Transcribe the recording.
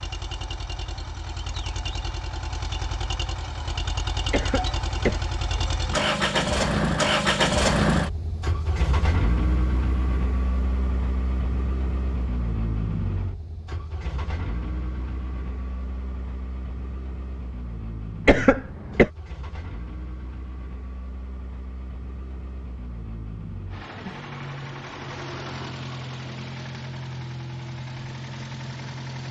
(no speech)